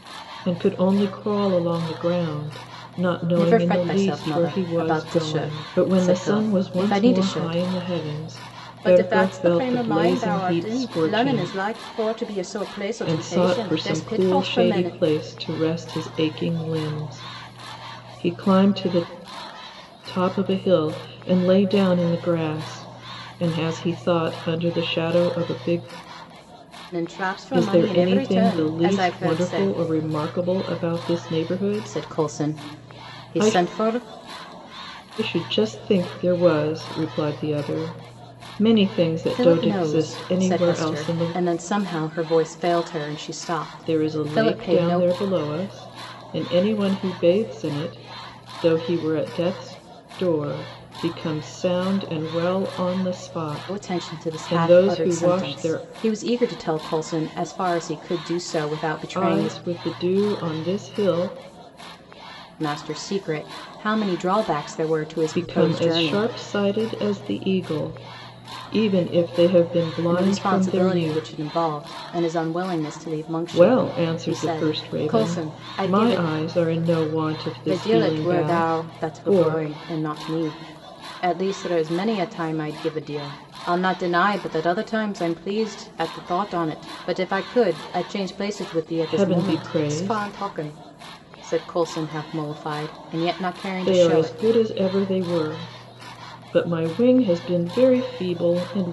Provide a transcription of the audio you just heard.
and could only crawl along the ground, not knowing in the least where he was going. But when the sun was once more high in the heavens, Bertha felt the blazing heat scorching, and sought for some cool, shady place to rest his aching limbs. He climbed to the top of a hill and lay down in the grass, and as he thought, under the shadow of a big "Is there anything the least wonderful or remarkable about this neighborhood?" said Coulson. He sent for "I should just think there was," replied the other. "Many things that don't exist anywhere else in the world." And then somehow her voice failed her and she stopped. "There is a lake down there below us, and anyone who bathes in it, though he were at death's door, becomes sound and well on the spot." No attention to this half-uttered sentence. He was eager to tell Coulson as far as he could do so without betraying his with the dew on this hill master's secret, how many drawbacks there were to his proposed journey. Become as sharp-sighted as the eagle, even if they have been blind from their youth. The responsibility which it involved, and his unwillingness to leave Monkshaven. "Well," answered the first raven, "Coulson, my eyes are in no want of this healing bath. Thou that were going, and not me. At least there is many a time I'd give a deal. I'll not deny but that other times I'm pleased at the thought on it. But if I could, I'd change places with thee at this moment." "Heaven be praised," said Coulson, half mollified, and yet not caring to show it. "They are as good as ever they were, but my wing has been very feeble and